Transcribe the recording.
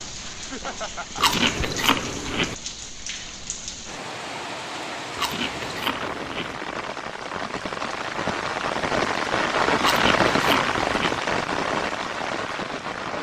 (no speech)